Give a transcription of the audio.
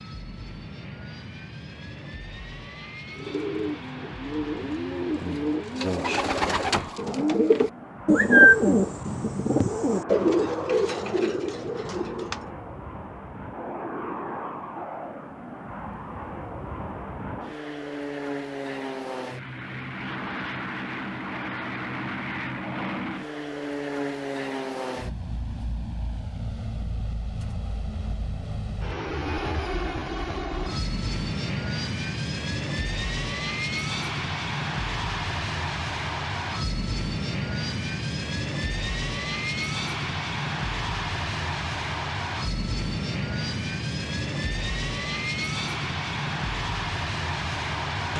(no speech)